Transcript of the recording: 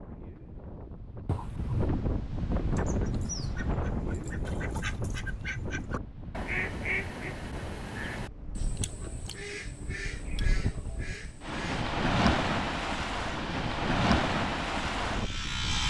(no speech)